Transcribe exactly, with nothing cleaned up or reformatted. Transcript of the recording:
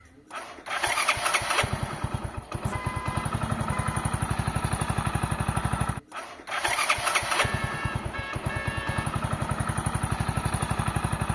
(no speech)